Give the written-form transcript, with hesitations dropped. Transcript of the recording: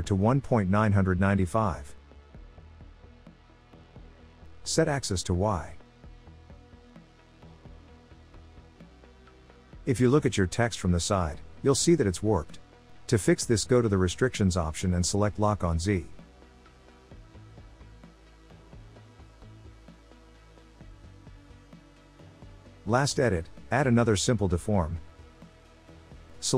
to 1.995. Set axis to Y. If you look at your text from the side, you'll see that it's warped. To fix this, go to the restrictions option and select lock on Z. Last edit, add another simple deform.